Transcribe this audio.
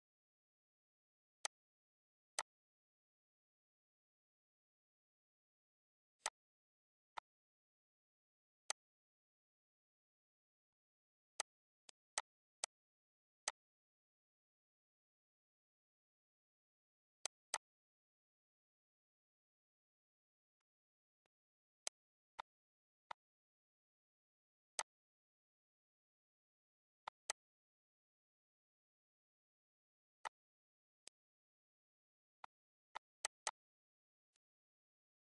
(no speech)